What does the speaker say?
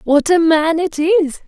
What a man it is!